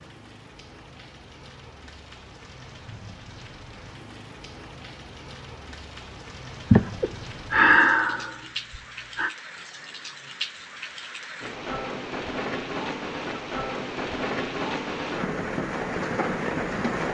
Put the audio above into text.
(no speech)